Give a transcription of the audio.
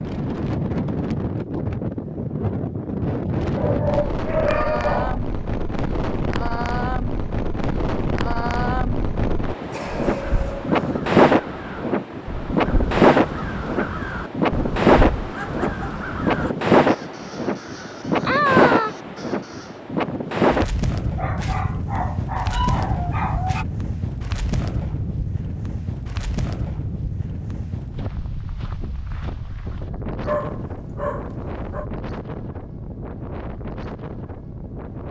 (no speech)